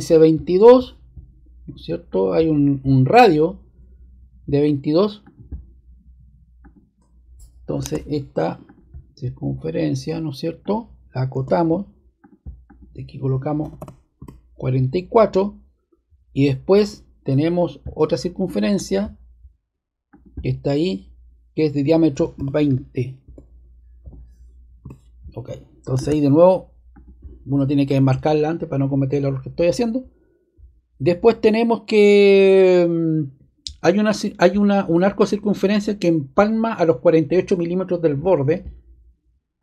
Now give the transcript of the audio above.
22, ¿no es cierto? Hay un radio de 22. Entonces esta circunferencia, ¿no es cierto?, la acotamos. Aquí colocamos 44 y después tenemos otra circunferencia que está ahí, que es de diámetro 20. Ok, entonces ahí de nuevo uno tiene que enmarcarla antes para no cometer el error que estoy haciendo. Después tenemos que hay un arco de circunferencia que empalma a los 48 milímetros del borde.